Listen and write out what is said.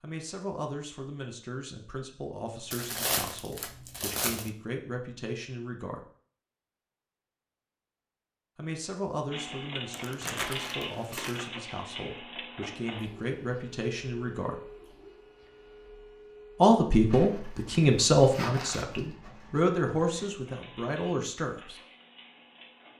I made several others for the ministers and principal officers of the household, which gave me great reputation and regard. I made several others for the ministers and principal officers of his household, which gave me great reputation and regard. All the people, the king himself not excepted, rode their horses without bridle or stirrups.